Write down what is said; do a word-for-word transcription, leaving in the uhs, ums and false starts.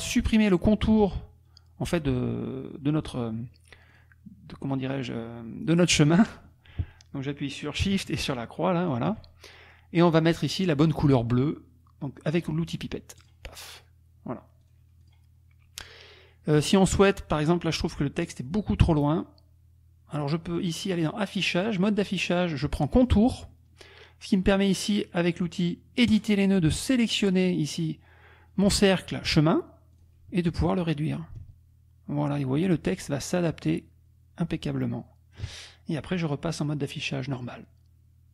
supprimer le contour en fait de, de notre de, comment dirais-je de notre chemin. Donc j'appuie sur Shift et sur la croix là, voilà. Et on va mettre ici la bonne couleur bleue, donc avec l'outil pipette. Paf, voilà. Euh, si on souhaite, par exemple, là je trouve que le texte est beaucoup trop loin. Alors je peux ici aller dans affichage, mode d'affichage, je prends contour, ce qui me permet ici avec l'outil éditer les nœuds de sélectionner ici mon cercle chemin et de pouvoir le réduire. Voilà, et vous voyez le texte va s'adapter impeccablement. Et après je repasse en mode d'affichage normal.